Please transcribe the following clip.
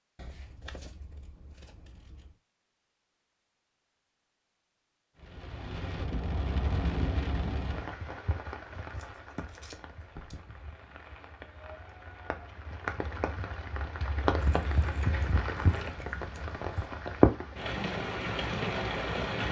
(no speech)